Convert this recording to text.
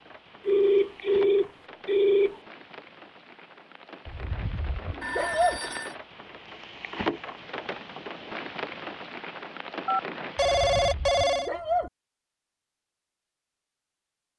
(no speech)